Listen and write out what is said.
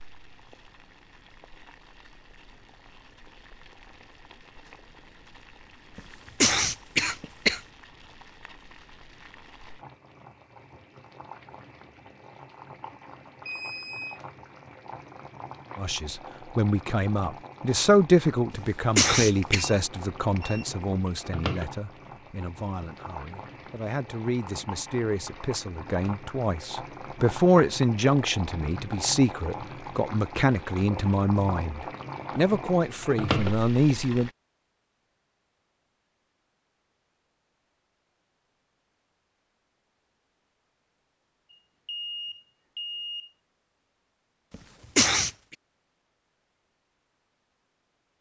When we came up. It is so difficult to become clearly possessed of the contents of almost any letter in a violent hurry that I had to read this mysterious epistle again twice before its injunction to me to be secret got mechanically into my mind, never quite free from an uneasy